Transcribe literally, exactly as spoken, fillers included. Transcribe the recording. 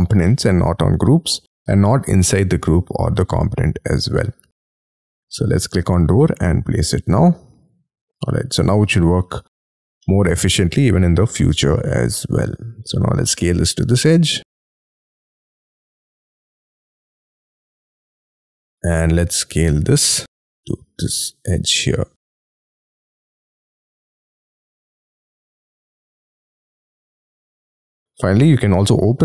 components and not on groups, and not inside the group or the component as well. So let's click on door and place it now. Alright, so now it should work more efficiently even in the future as well. So now let's scale this to this edge. And let's scale this to this edge here. Finally, you can also open